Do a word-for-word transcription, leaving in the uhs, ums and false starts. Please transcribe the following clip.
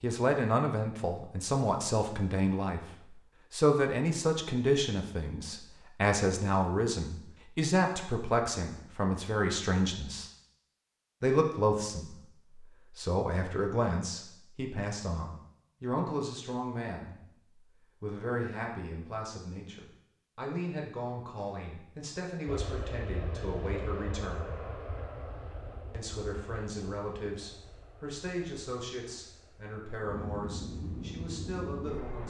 He has led an uneventful and somewhat self-contained life, so that any such condition of things as has now arisen is apt to perplex him from its very strangeness. They looked loathsome, so after a glance he passed on. Your uncle is a strong man, with a very happy and placid nature. Eileen had gone calling, and Stephanie was pretending to await her return. Hence, with her friends and relatives, her stage associates, and her paramours, she was still a little